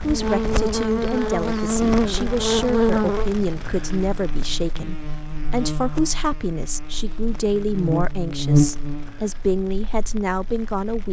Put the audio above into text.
whose rectitude and delicacy she was sure her opinion could never be shaken, and for whose happiness she grew daily more anxious, as Bingley had now been gone a week.